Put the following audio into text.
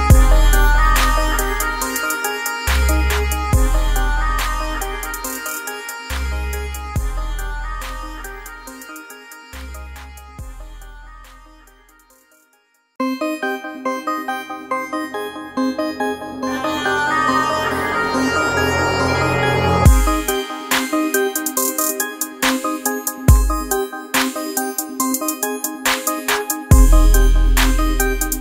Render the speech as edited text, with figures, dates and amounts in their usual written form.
(no speech)